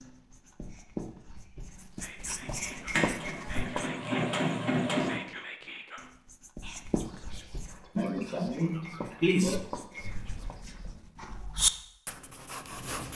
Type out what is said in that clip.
Please.